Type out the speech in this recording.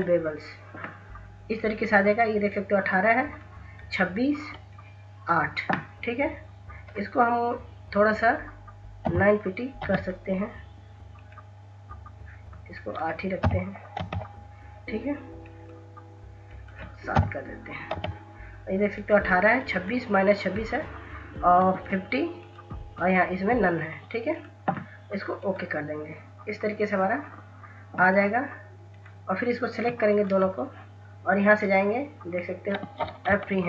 Variables इस तरीके से आ जाएगा। ये देख सकते हो 18 है, 26, 8, ठीक है। इसको हम थोड़ा सा 950 कर सकते हैं, इसको 8 ही रखते हैं, ठीक है, 7 कर देते हैं। ये देख सकते हो 18 है, 26 माइनस 26 है और 50 और यहाँ इसमें नन है, ठीक है। इसको ओके कर देंगे। इस तरीके से हमारा आ जाएगा और फिर इसको सेलेक्ट करेंगे दोनों को और यहाँ से जाएंगे, देख सकते हो F3 है।